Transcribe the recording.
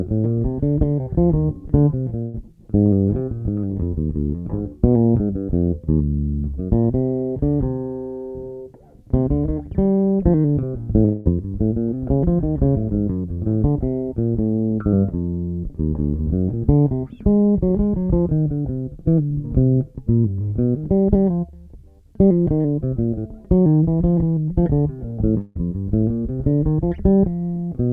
(no speech)